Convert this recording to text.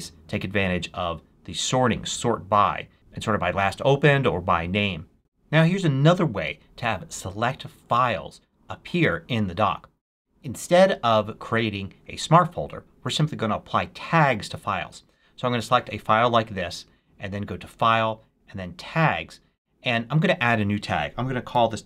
take advantage of the sorting, sort by, and sort it by last opened or by name. Now here's another way to have select files appear in the dock. Instead of creating a Smart Folder, we're simply going to apply tags to files. So I'm going to select a file like this and then go to File and then Tags. And I'm going to add a new tag. I'm going to call this